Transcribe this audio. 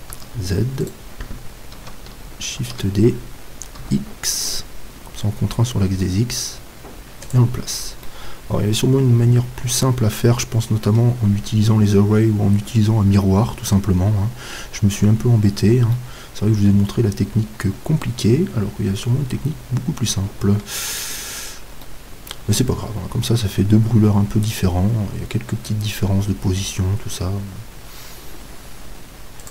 Z, Shift D, X, comme ça on contraint sur l'axe des X, et on le place. Alors il y avait sûrement une manière plus simple à faire, je pense notamment en utilisant les arrays ou en utilisant un miroir tout simplement, hein. Je me suis un peu embêté, hein. C'est vrai que je vous ai montré la technique compliquée, alors qu'il y a sûrement une technique beaucoup plus simple. Mais c'est pas grave, hein. Comme ça fait deux brûleurs un peu différents, il y a quelques petites différences de position, tout ça.